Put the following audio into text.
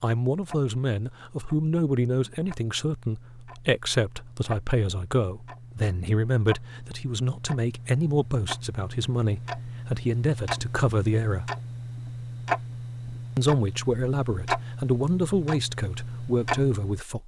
I'm one of those men of whom nobody knows anything certain, except that I pay as I go." Then he remembered that he was not to make any more boasts about his money, and he endeavoured to cover the error. On which were elaborate, and a wonderful waistcoat worked over with fox